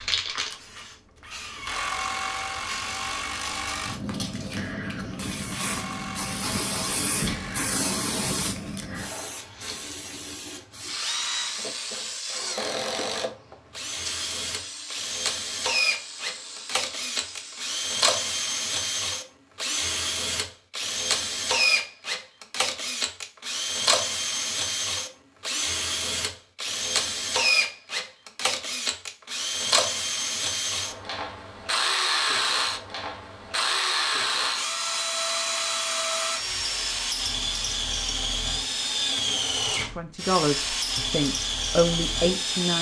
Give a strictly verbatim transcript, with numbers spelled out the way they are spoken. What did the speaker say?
twenty dollars, I think, only eighty-nine